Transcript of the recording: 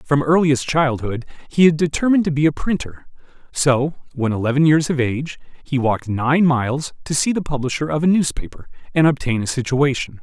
From earliest childhood, he had determined to be a printer. So, when 11 years of age, he walked 9 miles to see the publisher of a newspaper and obtain a situation.